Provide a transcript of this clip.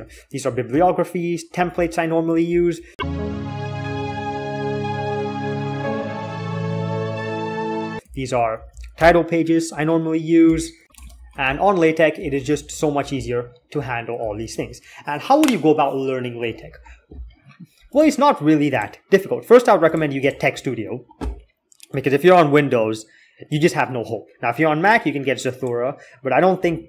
These are bibliographies, templates I normally use. These are title pages I normally use. And on LaTeX, it is just so much easier to handle all these things. And how would you go about learning LaTeX? Well, it's not really that difficult. First, I would recommend you get TechStudio, because if you're on Windows, you just have no hope. Now, if you're on Mac, you can get Zathura, but I don't think